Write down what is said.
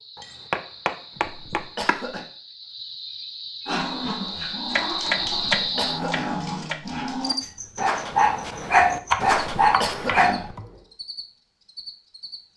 (no speech)